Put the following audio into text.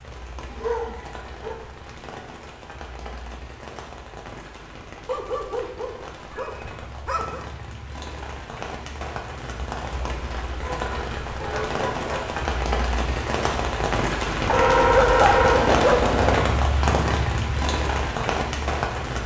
(no speech)